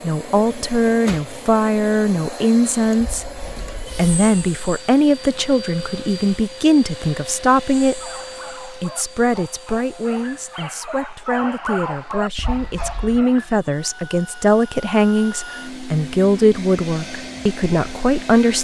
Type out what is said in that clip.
No altar, no fire, no incense. And then, before any of the children could even begin to think of stopping it, it spread its bright wings and swept round the theater, brushing its gleaming feathers against delicate hangings and gilded woodwork. He could not quite understand